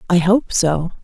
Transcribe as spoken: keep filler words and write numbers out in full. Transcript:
I hope so.